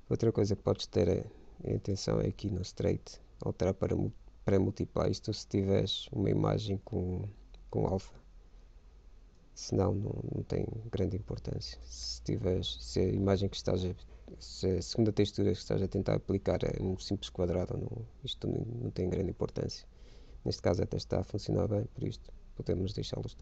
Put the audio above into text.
Outra coisa que podes ter em atenção é aqui no straight, alterar para pré-multiply isto se tiveres uma imagem com alfa. Senão não tem grande importância. Se a imagem que estás se a segunda textura que estás a tentar aplicar é um simples quadrado, isto não tem grande importância. Neste caso até está a funcionar bem, por isto podemos deixá-lo estar.